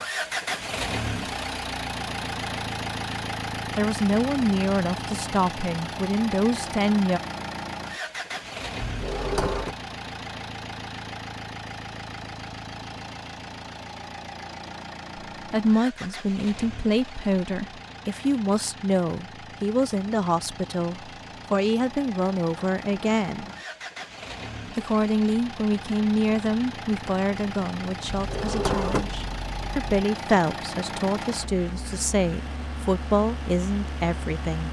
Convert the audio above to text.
There was no one near enough to stop him within those 10 yards. That Michael's been eating plate powder. If you must know, he was in the hospital, for he had been run over again. Accordingly, when we came near them, we fired a gun with shot as a challenge. Billy Phelps has taught his students to say, football isn't everything.